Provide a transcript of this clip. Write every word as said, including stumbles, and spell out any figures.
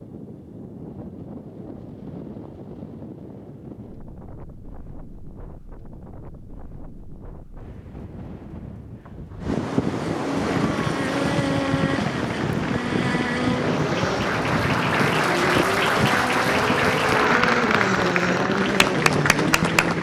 (no speech)